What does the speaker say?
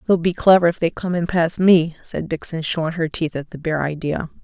They'll be clever if they come in past me, said Vixen, showing her teeth at the bare idea.